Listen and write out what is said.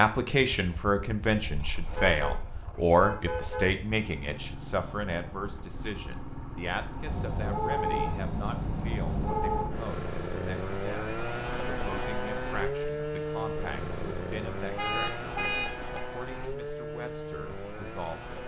application for a convention should fail, or if the state making it should suffer an adverse decision, the advocates of that remedy have not revealed what they propose as the next step, supposing the infraction of the compact to have been of that character which, according to Mr. Webster, resolved it.